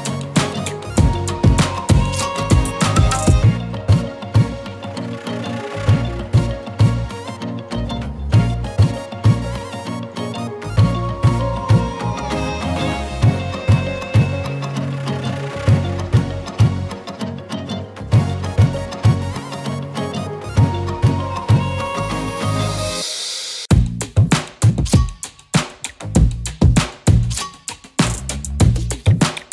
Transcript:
(no speech)